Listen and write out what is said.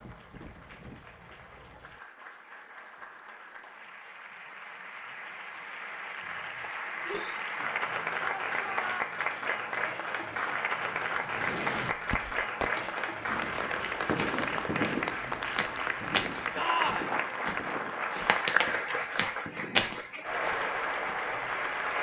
(no speech)